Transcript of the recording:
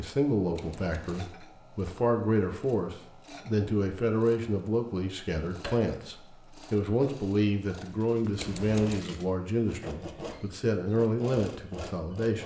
a single local factory with far greater force than to a federation of locally scattered plants. It was once believed that the growing disadvantages of large industry would set an early limit to consolidation.